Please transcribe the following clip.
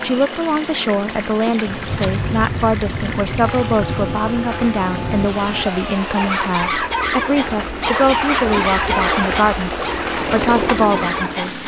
She looked along the shore at the landing place not far distant where several boats were bobbing up and down in the wash of the incoming tide. At recess the girls usually walked about in the garden or tossed a ball back and forth.